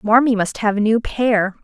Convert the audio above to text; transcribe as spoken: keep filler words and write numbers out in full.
Marmee must have a new pair.